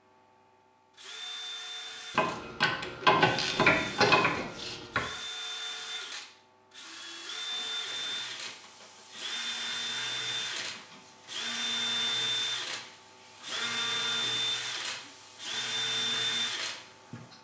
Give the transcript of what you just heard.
(no speech)